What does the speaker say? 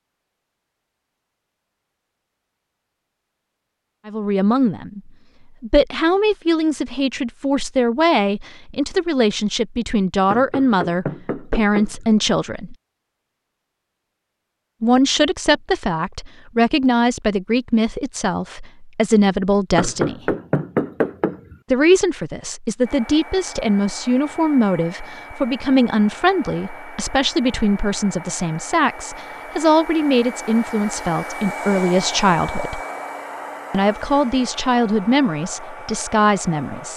rivalry among them. But how may feelings of hatred force their way into the relationship between daughter and mother, parents and children? One should accept the fact, recognized by the Greek myth itself, as inevitable destiny. The reason for this is that the deepest and most uniform motive for becoming unfriendly, especially between persons of the same sex, has already made its influence felt in earliest childhood. And I have called these childhood memories disguise memories.